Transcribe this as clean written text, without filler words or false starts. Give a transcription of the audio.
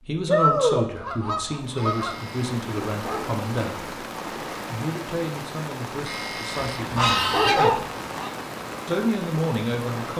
He was an old soldier who had seen service and risen to the rank of commandant, and who had played some of the brisk, decisive manner. It was only in the morning over the